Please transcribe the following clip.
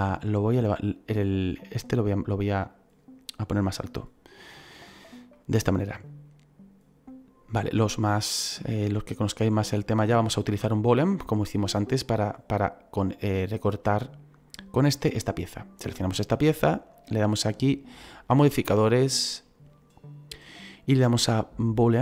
Lo voy a elevar, este lo voy a poner más alto. De esta manera. Vale, los que conozcáis más el tema ya, vamos a utilizar un golem, como hicimos antes, para recortar con esta pieza. Seleccionamos esta pieza, le damos aquí a modificadores y le damos a golem.